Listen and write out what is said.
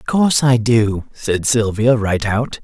"'Course I do," said Sylvia right out.